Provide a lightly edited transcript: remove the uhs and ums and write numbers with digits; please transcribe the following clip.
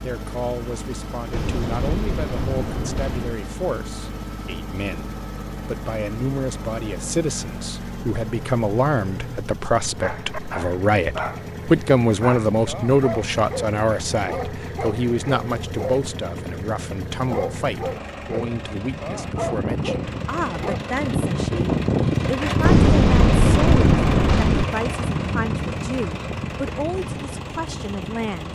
Their call was responded to not only by the whole constabulary force, 8 men, but by a numerous body of citizens who had become alarmed at the prospect of a riot. Whitcomb was one of the most notable shots on our side, though he was not much to boast of in a rough and tumble fight, owing to the weakness before mentioned. Ah, but then, said she, it was not to the man's soul that the vices and crimes were due, but only to this question of land.